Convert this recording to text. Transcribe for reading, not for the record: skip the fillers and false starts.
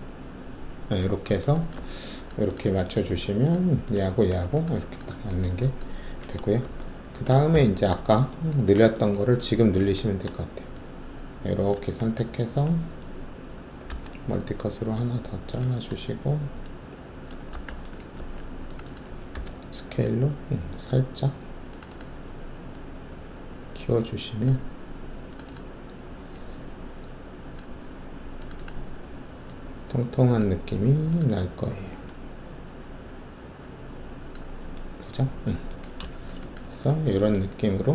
이렇게 해서 이렇게 맞춰주시면 얘하고 얘하고 이렇게 딱 맞는 게 되고요. 그 다음에 이제 아까 늘렸던 거를 지금 늘리시면 될 것 같아요. 이렇게 선택해서 멀티컷으로 하나 더 잘라주시고 스케일로 살짝 키워주시면 통통한 느낌이 날 거예요. 그죠? 그래서 이런 느낌으로